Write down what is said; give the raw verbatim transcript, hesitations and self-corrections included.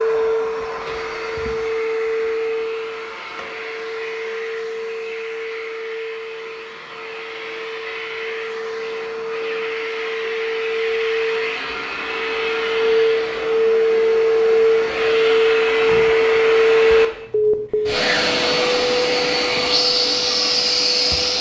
(no speech)